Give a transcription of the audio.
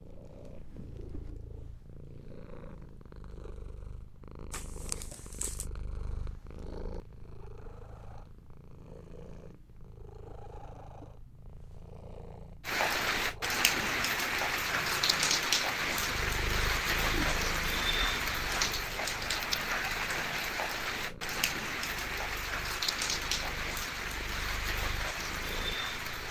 (no speech)